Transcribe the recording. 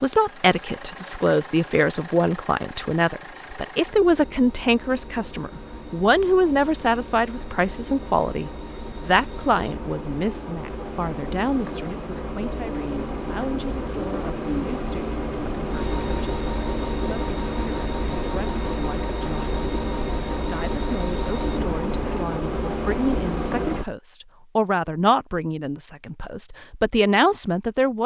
was not etiquette to disclose the affairs of one client to another. But if there was a cantankerous customer, one who was never satisfied with prices and quality, that client was Miss Mac. Farther down the street was quaint Irene, lounging at the door of her new studio, smoking a cigarette, resting like a giant. Diva's maid opened the door into the drawing room, bringing in the second post, or rather not bringing in the second post, but the announcement that there was